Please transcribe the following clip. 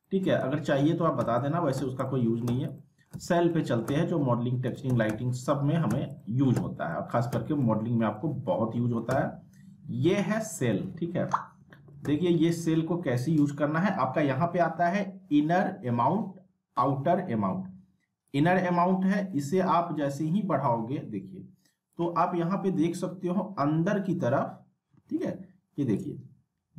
ठीक है, अगर चाहिए तो आप बता देना, वैसे उसका कोई यूज नहीं है। सेल पे चलते हैं जो मॉडलिंग, टेक्सचरिंग, लाइटिंग सब में हमें यूज होता है, और खास करके मॉडलिंग में आपको बहुत यूज होता है। ये है सेल, ठीक है। देखिए ये सेल को कैसे यूज करना है, आपका यहाँ पे आता है inner amount, outer amount. Inner amount है, इसे आप जैसे ही बढ़ाओगे देखिए तो आप यहाँ पे देख सकते हो अंदर की तरफ, ठीक है, ये देखिए